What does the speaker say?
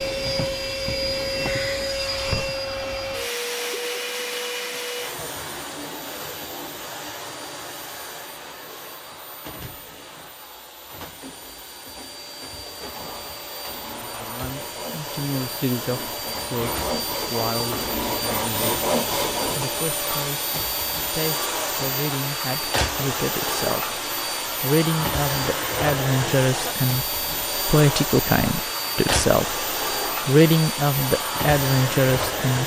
Continuing the series of short wild in the first place, taste for reading had rooted itself. Reading of the adventurous and poetical kind to itself. Reading of the adventurous and